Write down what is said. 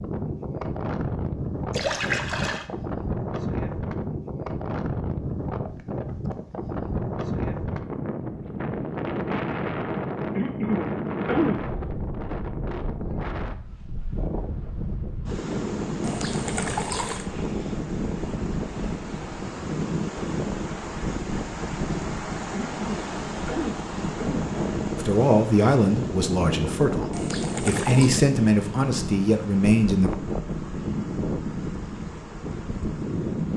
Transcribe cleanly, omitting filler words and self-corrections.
After all, the island was large and fertile. If any sentiment of honesty yet remained in the